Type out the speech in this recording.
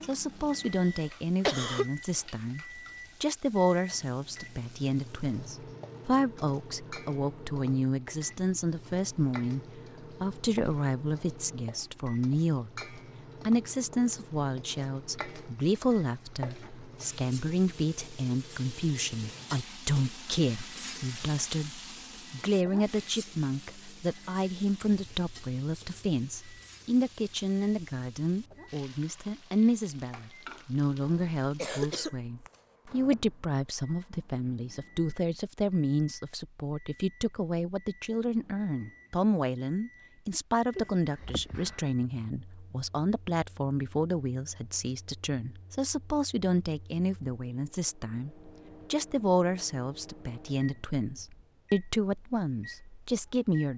So suppose we don't take any ingredients this time. Just devote ourselves to Betty and the twins. 5 Oaks awoke to a new existence on the first morning after the arrival of its guest from New York. An existence of wild shouts, gleeful laughter, scampering feet, and confusion. "I don't care," he blustered, glaring at the chipmunk that eyed him from the top rail of the fence. In the kitchen and the garden, old Mr. and Mrs. Ballard no longer held full sway. You would deprive some of the families of 2/3 of their means of support if you took away what the children earn. Tom Whalen, in spite of the conductor's restraining hand, was on the platform before the wheels had ceased to turn. So suppose we don't take any of the Whalens this time. Just devote ourselves to Betty and the twins. 2 at once. Just give me your